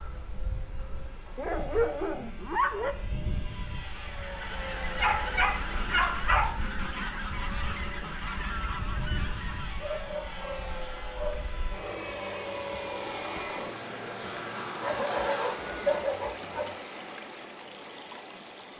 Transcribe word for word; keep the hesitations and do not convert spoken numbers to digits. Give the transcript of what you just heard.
(no speech)